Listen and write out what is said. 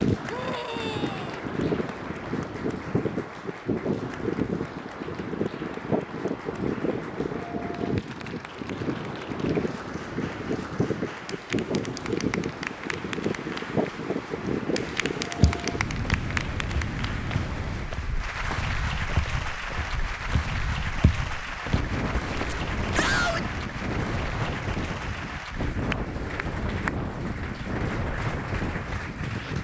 (no speech)